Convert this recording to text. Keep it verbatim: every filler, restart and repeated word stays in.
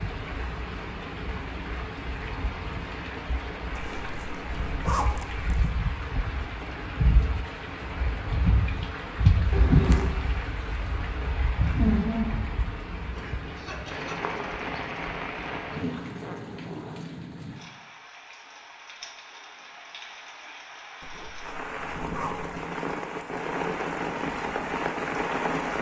(no speech)